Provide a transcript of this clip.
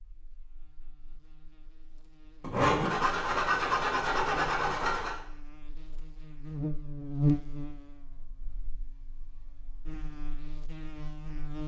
(no speech)